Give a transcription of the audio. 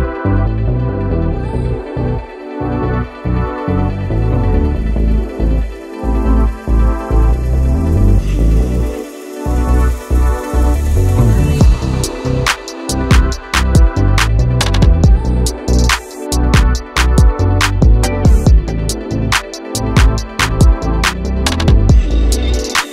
(no speech)